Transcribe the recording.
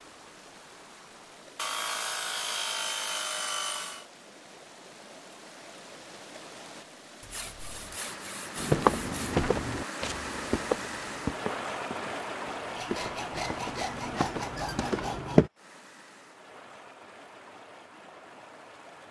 (no speech)